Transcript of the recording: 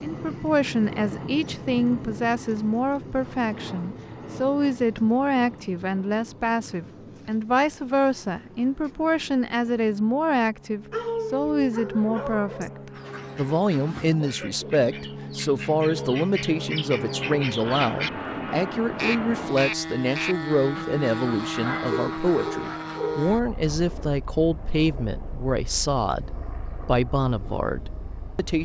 In proportion as each thing possesses more of perfection, so is it more active and less passive, and vice versa. In proportion as it is more active, so is it more perfect. The volume, in this respect, so far as the limitations of its range allow, accurately reflects the natural growth and evolution of our poetry. Worn as if thy cold pavement were a sod, by Bonnivard.